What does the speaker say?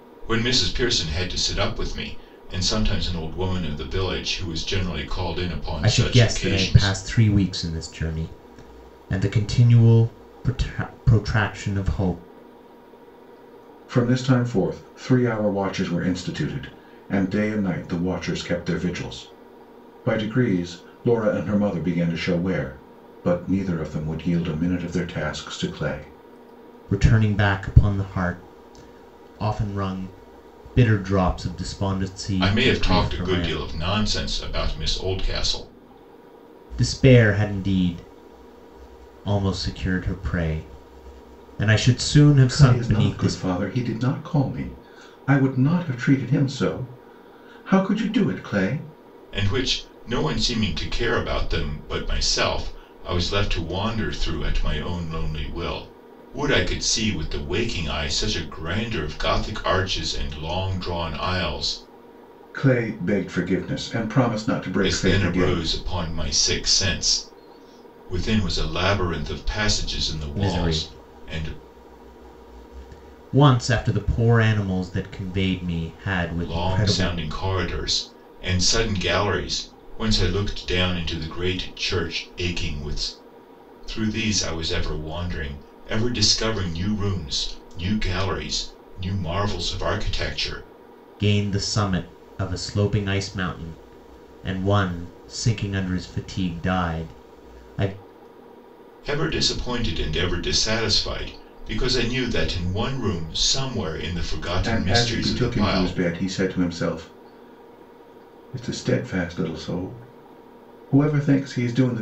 When Mrs Pearson had to sit up with me, and sometimes an old woman of the village who was generally called in upon such occasions... I should guess that I had passed 3 weeks in this journey, and the continual protraction of hope. From this time forth, 3-hour watches were instituted, and day and night the watchers kept their vigils. By degrees, Laura and her mother began to show wear, but neither of them would yield a minute of their tasks to Clay. Returning back upon the heart, often wrung bitter drops of despondency. I may have talked a good deal of nonsense about Miss Oldcastle. Despair had indeed almost secured her prey, and I should soon have sunk beneath this... Father, he did not call me. I would not have treated him so. How could you do it, Clay? And which, no one seeming to care about them but myself, I was left to wander through at my own lonely will. Would I could see with the waking eye such a grandeur of Gothic arches and long-drawn aisles. Clay begged forgiveness, and promised not to break faith again. As then arose upon my sick sense. Within was a labyrinth of passages in the walls, and... Once, after the poor animals that conveyed me had with long-sounding corridors, and sudden galleries, whence I looked down into the great church aching with... Through these I was ever wandering, ever discovering new rooms, new galleries, new marvels of architecture. Gained the summit of a sloping ice mountain, and one, sinking under his fatigue, died. Ever disappointed and ever dissatisfied, because I knew that in one room, somewhere in the forgotten mysteries of the pile... And as he took him to his bed, he said to himself, "It's a steadfast little soul. Whoever thinks he is doing the